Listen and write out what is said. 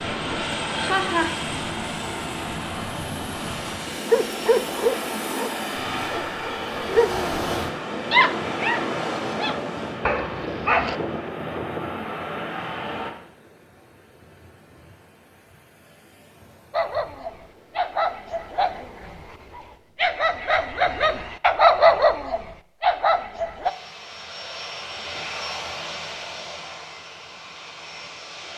(no speech)